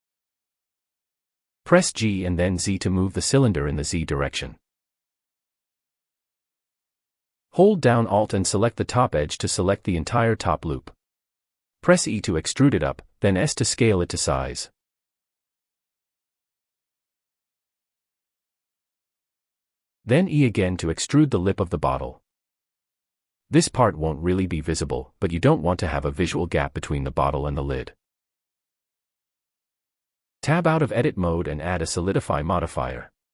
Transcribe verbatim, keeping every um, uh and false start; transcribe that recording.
Press G and then Z to move the cylinder in the Z direction. Hold down Alt and select the top edge to select the entire top loop. Press E to extrude it up, then S to scale it to size. Then E again to extrude the lip of the bottle. This part won't really be visible, but you don't want to have a visual gap between the bottle and the lid. Tab out of edit mode and add a solidify modifier.